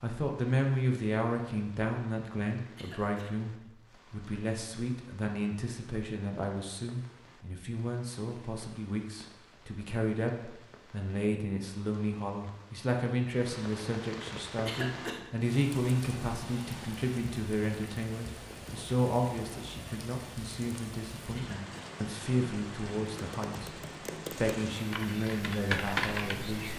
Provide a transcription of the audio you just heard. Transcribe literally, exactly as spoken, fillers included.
I thought the memory of the hour I came down that glen, a bridegroom, would be less sweet than the anticipation that I was soon, in a few months or possibly weeks, to be carried up and laid in its lonely hollow. His lack of interest in the subject she started, and his equal incapacity to contribute to her entertainment, was so obvious that she could not conceal her disappointment, and fearfully towards the heights, begging she would remain there half hour at least.